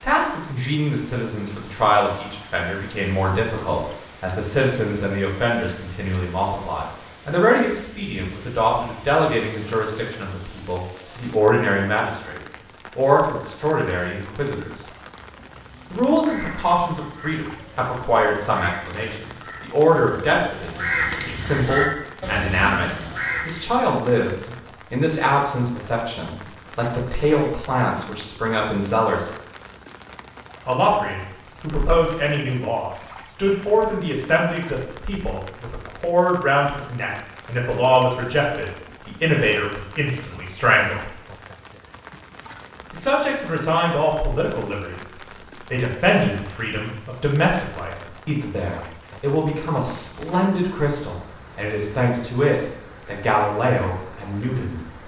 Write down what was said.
task of convening the citizens for the trial of each offender became more difficult as the citizens and the offenders continually multiplied, and the ready expedient was adopted of delegating the jurisdiction of the people to the ordinary magistrates, or to extraordinary inquisitors. The rules and precautions of freedom have required some explanation. The order of despotism is simple and inanimate. This child lived in this absence of affection, like the pale plants which spring up in cellars. A Locrian, who proposed any new law, stood forth in the assembly of the people with a cord round his neck, and if the law was rejected, the innovator was instantly strangled. The subjects had resigned all political liberty. They defended the freedom of domestic life. Eat there. It will become of splendid crystal, and it is thanks to it that Galileo and Newton